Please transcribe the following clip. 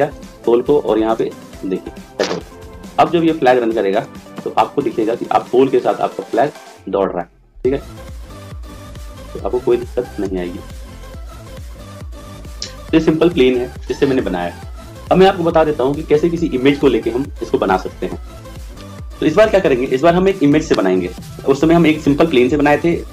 पोल को और यहाँ पे देखिए। अब जब ये फ्लैग रन करेगा तो आपको दिखेगा कि आप पोल के साथ आपका फ्लैग दौड़ रहा है, ठीक है, तो आपको कोई दिक्कत नहीं आएगी। ये सिंपल प्लेन है जिससे मैंने बनाया है। अब मैं आपको बता देता हूँ कि कैसे किसी इमेज को लेके हम इसको बना सकते हैं। तो इस बार क्या करेंगे, इस बार हम एक इमेज से बनाएंगे। उस समय हम एक सिंपल प्लेन से बनाए थे,